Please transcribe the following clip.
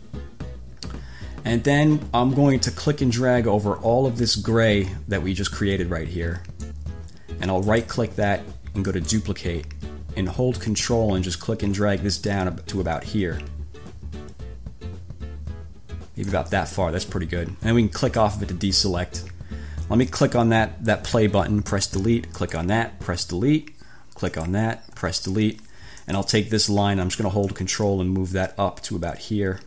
And then I'm going to click and drag over all of this gray that we just created right here. And I'll right click that and go to duplicate and hold Control and just click and drag this down to about here. Maybe about that far, that's pretty good. And then we can click off of it to deselect. Let me click on that play button, press delete, click on that, press delete, click on that, press delete. And I'll take this line, I'm just going to hold Control and move that up to about here.